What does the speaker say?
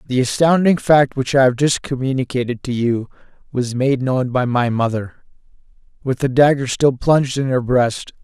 The astounding fact which I have just communicated to you was made known by my mother. With the dagger still plunged in her breast,